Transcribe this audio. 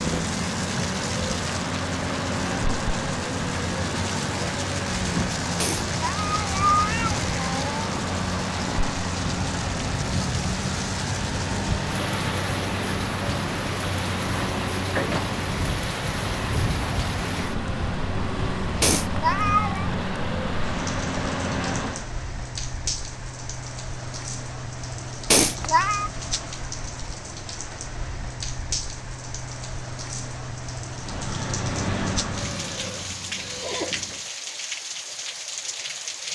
(no speech)